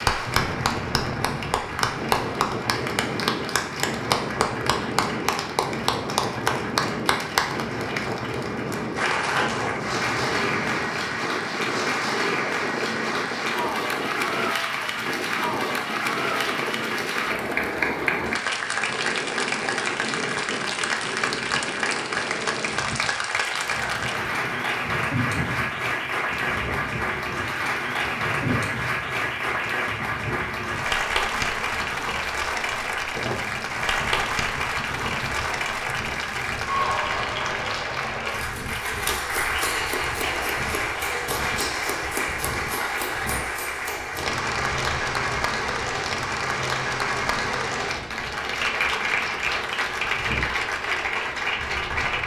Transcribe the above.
(no speech)